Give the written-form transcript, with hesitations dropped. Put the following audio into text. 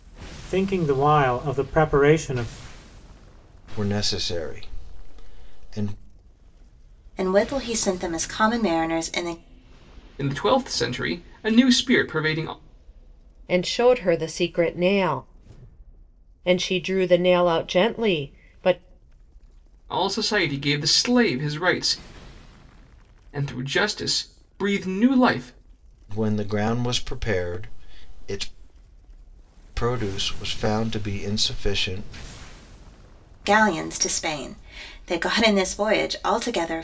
thinking the while of the preparation of were necessary. And withal he sent them as common mariners in the 12th century, a new spirit pervading all, and showed her the secret nail. And she drew the nail out gently, but all society gave the slave his rights, and through justice breathed new life. When the ground was prepared, its produce was found to be insufficient. Galleons to Spain. They got in this voyage altogether